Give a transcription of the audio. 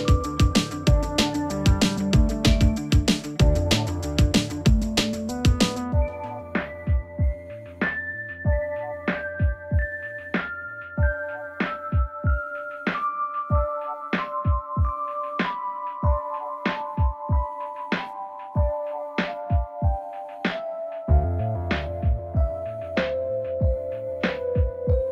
(no speech)